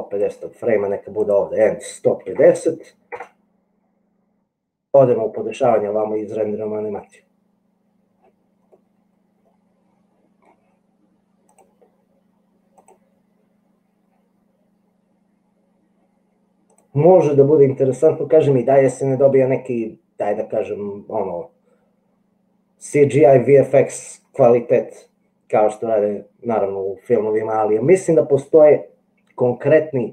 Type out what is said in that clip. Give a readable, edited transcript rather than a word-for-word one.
50 frame neka bude ovde end 150. Odemo u podešavanje, ovamo izrendiramo animaciju. Može da bude interesantno, kažem, i dalje se ne dobija neki, daj da kažem, CGI, VFX kvalitet, kao što rade, naravno, u filmovima, ali mislim da postoje konkretni